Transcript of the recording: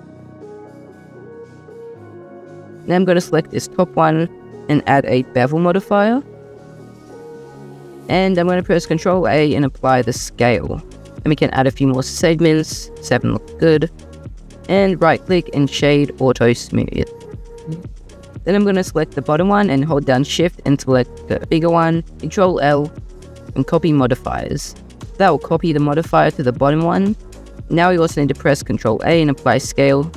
Then I'm going to select this top one and add a bevel modifier. And I'm going to press Ctrl A and apply the scale. And we can add a few more segments. 7 looks good. And right click and shade auto smooth. Then I'm going to select the bottom one and hold down shift and select the bigger one. Ctrl L and copy modifiers. That will copy the modifier to the bottom one. Now we also need to press Ctrl A and apply scale